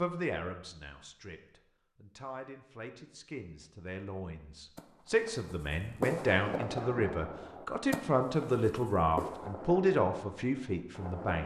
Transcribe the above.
of the Arabs now stripped and tied inflated skins to their loins. 6 of the men went down into the river, got in front of the little raft and pulled it off a few feet from the bank.